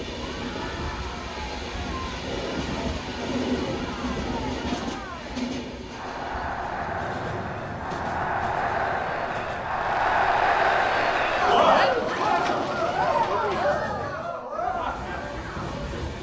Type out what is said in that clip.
(no speech)